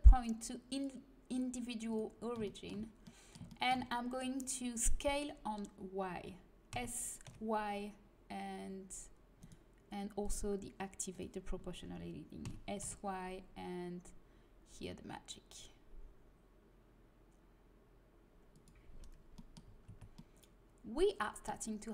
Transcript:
point to individual origin, and I'm going to scale on Y, S, Y, and also the activated proportional editing, S, Y, and here the magic. We are starting to